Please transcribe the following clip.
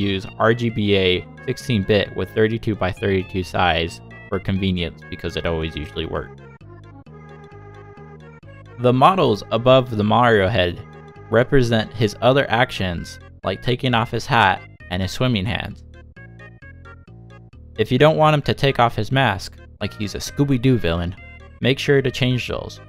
use RGBA 16-bit with 32x32 size for convenience because it always usually works. The models above the Mario head represent his other actions, like taking off his hat and his swimming hands. If you don't want him to take off his mask, like he's a Scooby-Doo villain, make sure to change those.